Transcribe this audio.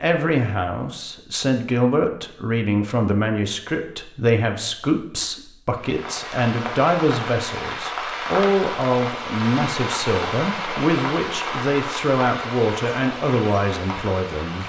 every house, said Gilbert, reading from the manuscript, they have scoops, buckets, and divers vessels, all of massive silver, with which they throw out water and otherwise employ them.